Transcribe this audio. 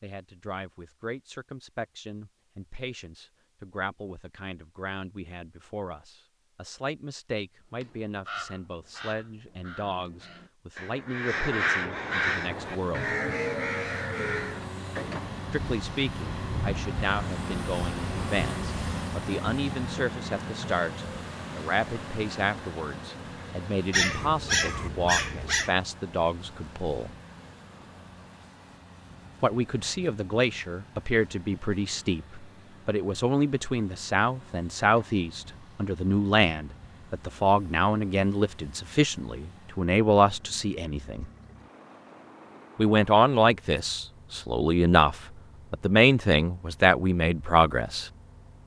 They had to drive with great circumspection and patience to grapple with the kind of ground we had before us. A slight mistake might be enough to send both sledge and dogs with lightning rapidity into the next world. Strictly speaking, I should now have been going in advance, but the uneven surface at the start, the rapid pace afterwards, had made it impossible to walk as fast the dogs could pull. What we could see of the glacier appeared to be pretty steep, but it was only between the south and southeast, under the new land, that the fog now and again lifted sufficiently to enable us to see anything. We went on like this, slowly enough, but the main thing was that we made progress.